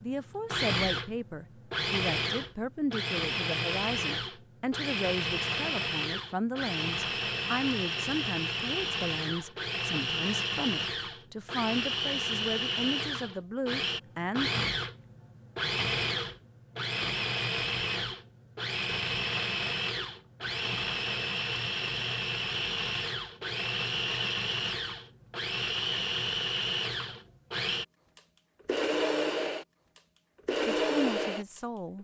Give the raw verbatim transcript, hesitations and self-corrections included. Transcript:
The aforesaid white paper, erected perpendicular to the horizon, and to the rays which fell upon it from the lens, I moved sometimes towards the lens, sometimes from it, to find the places where the images of the blue and the tumult of his soul